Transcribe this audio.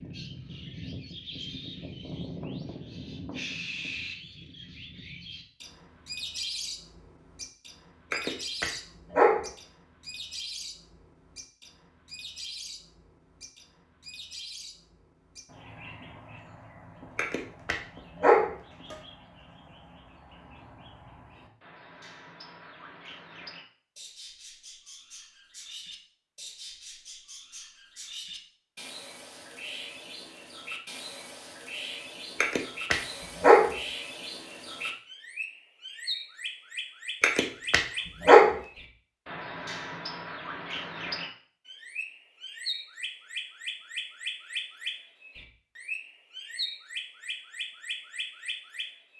(no speech)